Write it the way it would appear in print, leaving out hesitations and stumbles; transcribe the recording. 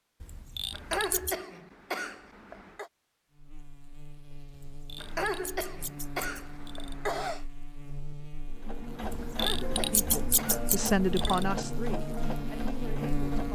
Descended upon us three.